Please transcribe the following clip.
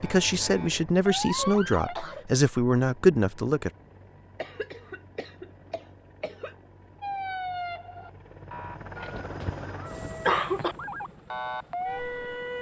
because she said we should never see Snowdrop, as if we were not good enough to look at her.